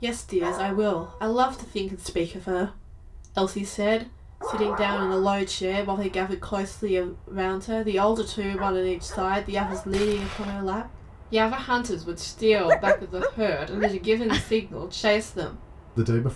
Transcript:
Yes, dears, I will. I love to think and speak of her, Elsie said, sitting down in a low chair while they gathered closely around her, the older two, one on each side, the others leaning upon her lap. The other hunters would steal back of the herd and, at a given signal, chase them. The day before